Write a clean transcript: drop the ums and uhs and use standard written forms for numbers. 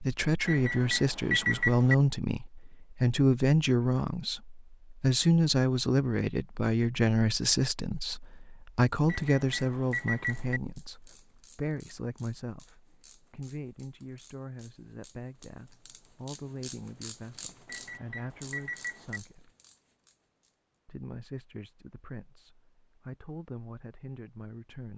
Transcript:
The treachery of your sisters was well known to me, and to avenge your wrongs, as soon as I was liberated by your generous assistance, I called together several of my companions, fairies like myself, conveyed into your storehouses at Bagdad all the lading of your vessel, and afterwards sunk it. Did my sisters to the prince, I told them what had hindered my return